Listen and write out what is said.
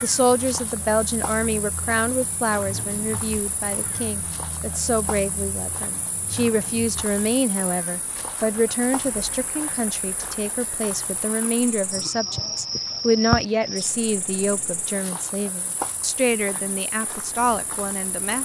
The soldiers of the Belgian army were crowned with flowers when reviewed by the king that so bravely led them. She refused to remain, however, but returned to the stricken country to take her place with the remainder of her subjects, who had not yet received the yoke of German slavery. Straighter than the apostolic one in Damascus.